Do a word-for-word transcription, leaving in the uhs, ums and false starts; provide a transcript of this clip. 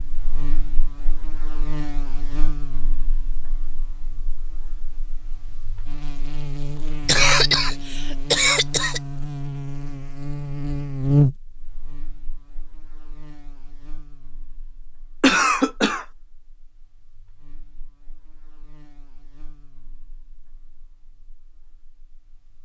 (no speech)